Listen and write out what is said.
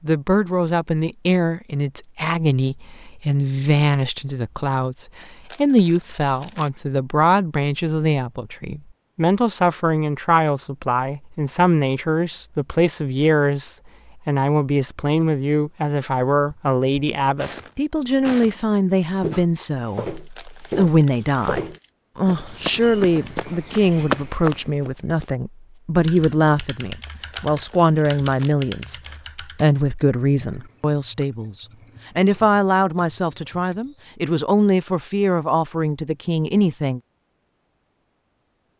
The bird rose up in the air in its agony and vanished into the clouds, and the youth fell onto the broad branches of the apple tree. Mental suffering and trials supply, in some natures, the place of years, and I will be as plain with you as if I were a lady abbess. People generally find they have been so when they die. Surely the king would reproach me with nothing, but he would laugh at me while squandering my millions, and with good reason. Royal stables. And if I allowed myself to try them, it was only for fear of offering to the king anything